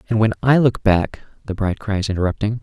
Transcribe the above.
And when I look back, the bride cries, interrupting,